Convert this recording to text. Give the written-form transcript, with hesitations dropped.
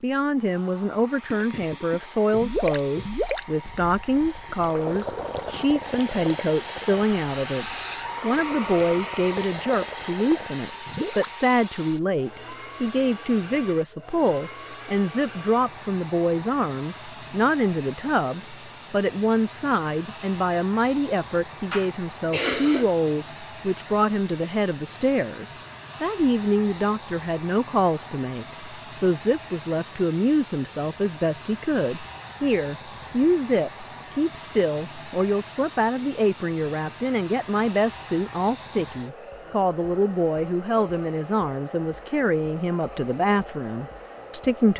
Beyond him was an overturned hamper of soiled clothes, with stockings, collars, sheets, and petticoats spilling out of it. One of the boys gave it a jerk to loosen it, but sad to relate, he gave too vigorous a pull, and Zip dropped from the boy's arms, not into the tub, but at one side, and by a mighty effort he gave himself 2 rolls, which brought him to the head of the stairs. That evening the doctor had no calls to make, so Zip was left to amuse himself as best he could. "Here, you Zip, keep still, or you'll slip out of the apron you're wrapped in and get my best suit all sticky," called the little boy who held him in his arms and was carrying him up to the bathroom. Sticking